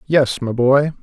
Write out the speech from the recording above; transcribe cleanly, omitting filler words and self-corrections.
Yes, my boy.